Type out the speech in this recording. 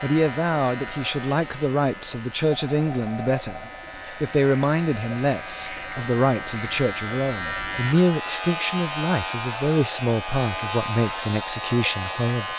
but he avowed that he should like the rights of the Church of England better if they reminded him less of the rights of the Church of Rome. The mere extinction of life is a very small part of what makes an execution horrible.